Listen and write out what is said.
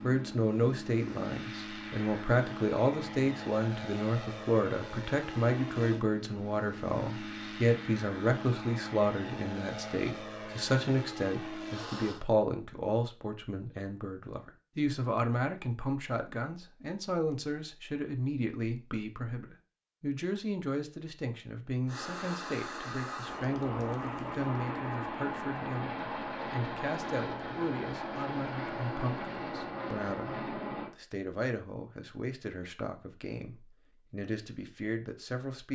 Birds know no state lines, and while practically all the states lying to the north of Florida protect migratory birds and waterfowl, yet these are recklessly slaughtered in that state to such an extent as to be appalling to all sportsmen and bird lovers. The use of automatic and pump shot guns and silencers should immediately be prohibited. New Jersey enjoys the distinction of being the second state to break the stranglehold of the gun makers of Hartford, New York, and cast out the odious automatic and pump guns. Rather, the state of Idaho has wasted her stock of game, and it is to be feared that several species